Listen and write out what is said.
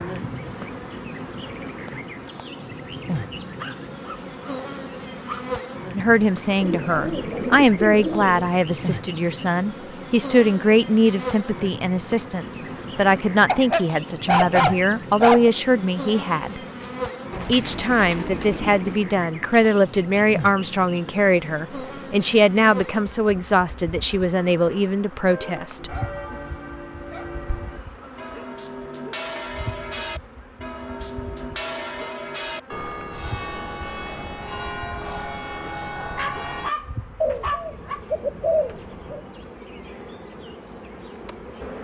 And heard him saying to her, "I am very glad I have assisted your son. He stood in great need of sympathy and assistance, but I could not think he had such a mother here, although he assured me he had." Each time that this had to be done, Coretta lifted Mary Armstrong and carried her, and she had now become so exhausted that she was unable even to protest.